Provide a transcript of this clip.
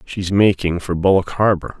She's making for Bullock Harbor.